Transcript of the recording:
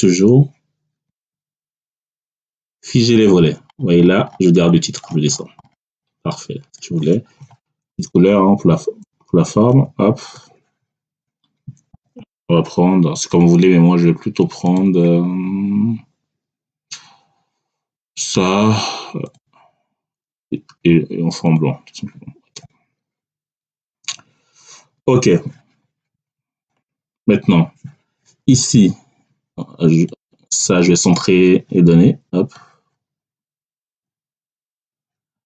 toujours, figer les volets. Vous voyez là, je garde le titre, je descends. Parfait. Je voulais une couleur hein, pour la forme. Hop. On va prendre, c'est comme vous voulez, mais moi je vais plutôt prendre ça et en fond blanc, tout simplement. Ok. Maintenant, ici, ça je vais centrer et donner. Hop.